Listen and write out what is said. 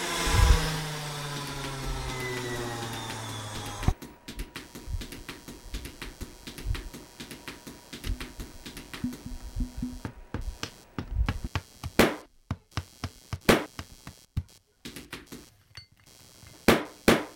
(no speech)